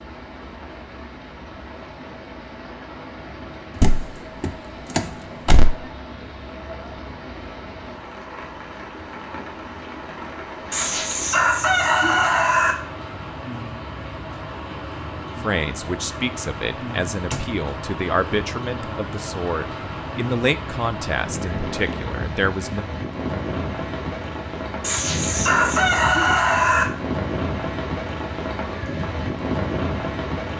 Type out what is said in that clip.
Phrase which speaks of it as an appeal to the arbitrament of the sword. In the late contest, in particular, there was no...